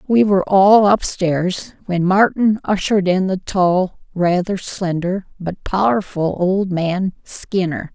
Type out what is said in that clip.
We were all upstairs when Martin ushered in the tall, rather slender, but powerful old man, Skinner.